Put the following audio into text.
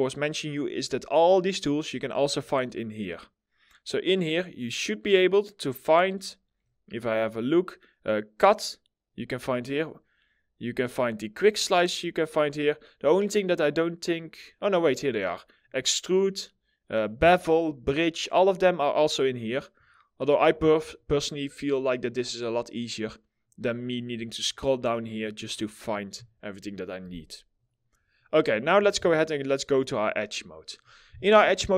was mention you is that all these tools you can also find in here. So in here you should be able to find, if I have a look, cut, you can find here. You can find the quick slice, you can find here. The only thing that I don't think, oh no wait, here they are. Extrude, bevel, bridge, all of them are also in here. Although I personally feel like that this is a lot easier than me needing to scroll down here just to find everything that I need. Okay, now let's go ahead and let's go to our edge mode. In our edge mode